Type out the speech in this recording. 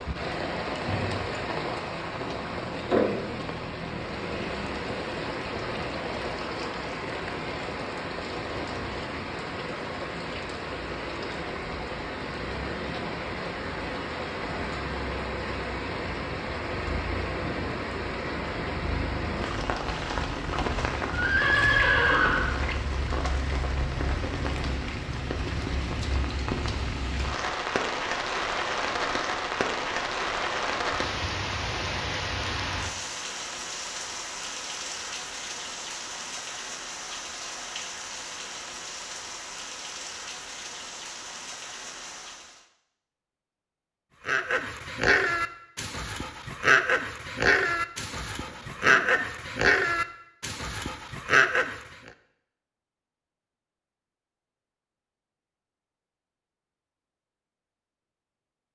(no speech)